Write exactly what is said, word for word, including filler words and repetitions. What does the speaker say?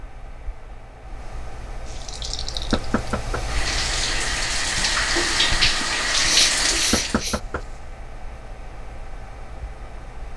(no speech)